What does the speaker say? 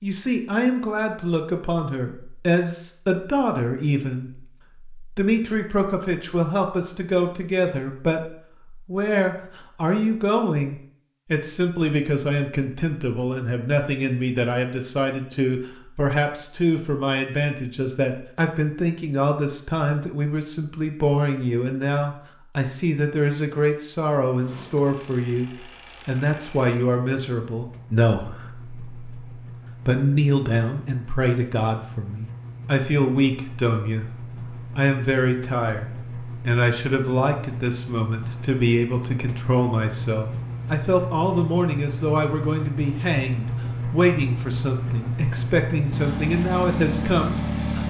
You see, I am glad to look upon her, as a daughter even. Dmitri Prokofitch will help us to go together, but where are you going? It's simply because I am contemptible and have nothing in me that I have decided to, perhaps too for my advantage, as that I've been thinking all this time that we were simply boring you, and now I see that there is a great sorrow in store for you, and that's why you are miserable. No, but kneel down and pray to God for me. I feel weak, Donya. I am very tired, and I should have liked at this moment to be able to control myself. I felt all the morning as though I were going to be hanged, waiting for something, expecting something, and now it has come.